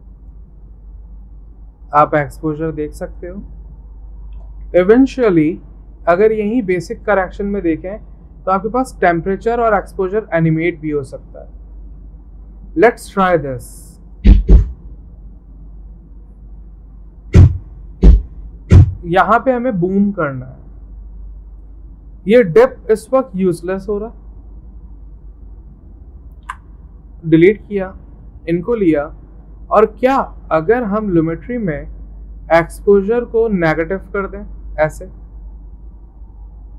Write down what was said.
आप एक्सपोजर देख सकते हो। इवेंचुअली अगर यही बेसिक करेक्शन में देखें तो आपके पास टेम्परेचर और एक्सपोजर एनिमेट भी हो सकता है। Let's try this. यहां पे हमें बूम करना है। ये डिप इस वक्त यूजलेस हो रहा, डिलीट किया, इनको लिया, और क्या अगर हम लुमेट्री में एक्सपोजर को नेगेटिव कर दें ऐसे,